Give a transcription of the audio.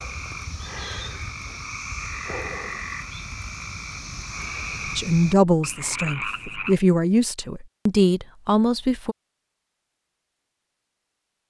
And doubles the strength if you are used to it. Indeed, almost before